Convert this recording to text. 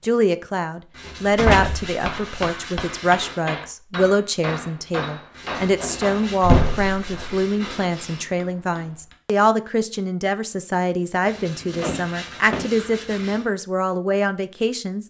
Julia Cloud led her out to the upper porch with its rush rugs, willow chairs and table, and its stone wall crowned with blooming plants and trailing vines. All the Christian Endeavor societies I've been to this summer acted as if their members were all away on vacations,